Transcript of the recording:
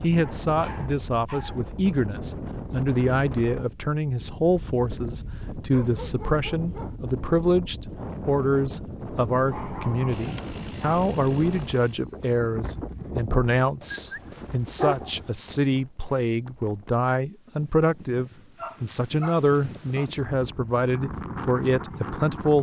He had sought this office with eagerness, under the idea of turning his whole forces to the suppression of the privileged orders of our community. How are we to judge of errors and pronounce in such a city plague will die unproductive, in such another nature has provided for it a plentiful